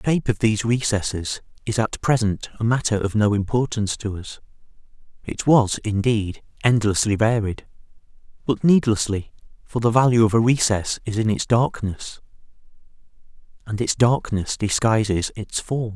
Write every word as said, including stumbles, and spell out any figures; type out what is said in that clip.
shape of these recesses is at present a matter of no importance to us. It was, indeed, endlessly varied, but needlessly, for the value of a recess is in its darkness, and its darkness disguises its form.